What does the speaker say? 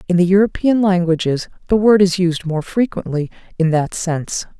In the European languages, the word is used more frequently in that sense.